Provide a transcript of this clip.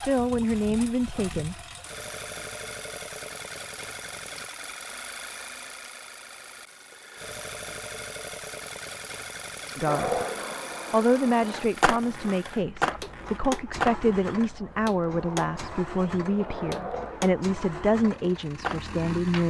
Still, when her name had been taken, although the magistrate promised to make haste, the Colk expected that at least an hour would elapse before he reappeared, and at least a dozen agents were standing near